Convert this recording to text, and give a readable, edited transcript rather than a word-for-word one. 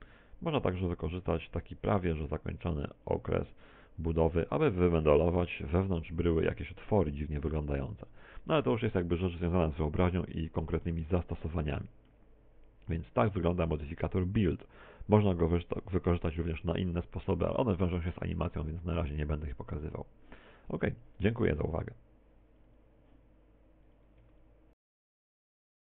Można także wykorzystać taki prawie że zakończony okres budowy, aby wymendolować wewnątrz bryły jakieś otwory dziwnie wyglądające. No ale to już jest jakby rzecz związana z wyobraźnią i konkretnymi zastosowaniami. Więc tak wygląda modyfikator build. Można go wykorzystać również na inne sposoby, ale one wiążą się z animacją, więc na razie nie będę ich pokazywał. Ok, dziękuję za uwagę.